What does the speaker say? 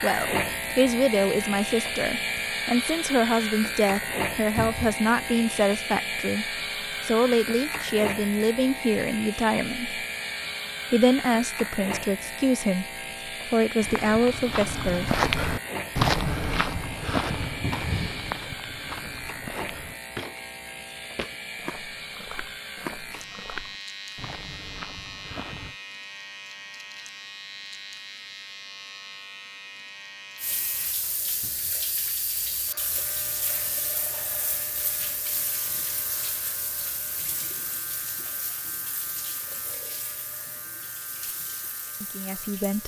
Well, his widow is my sister, and since her husband's death, her health has not been satisfactory, so lately she has been living here in retirement. He then asked the prince to excuse him, for it was the hour for vespers. As he went